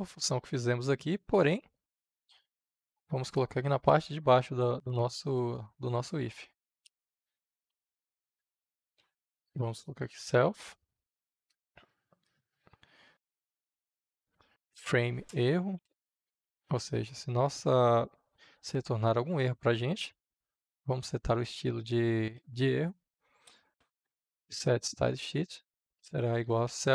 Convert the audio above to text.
a função que fizemos aqui, porém, vamos colocar aqui na parte de baixo do nosso if. Vamos colocar aqui self, frame erro, ou seja, se retornar algum erro para a gente, vamos setar o estilo de erro, set style sheet será igual a self.